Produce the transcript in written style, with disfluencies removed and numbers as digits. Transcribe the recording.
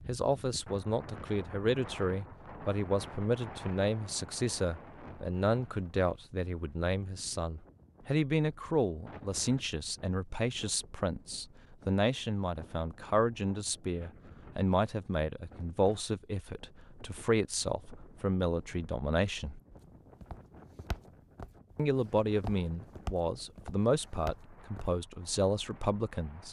His office was not declared hereditary, but he was permitted to name his successor, and none could doubt that he would name his son. Had he been a cruel, licentious, and rapacious prince, the nation might have found courage in despair, and might have made a convulsive effort to free itself from military domination. The singular body of men was, for the most part, composed of zealous republicans,